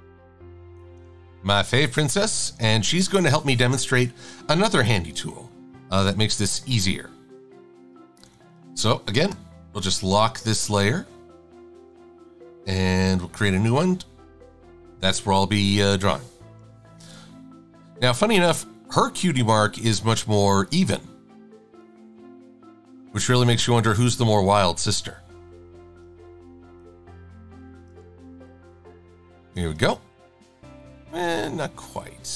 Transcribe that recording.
my fave princess, and she's going to help me demonstrate another handy tool that makes this easier. So again, we'll just lock this layer and we'll create a new one. That's where I'll be drawing. Now, funny enough, her cutie mark is much more even, which really makes you wonder who's the more wild sister. Here we go. Not quite.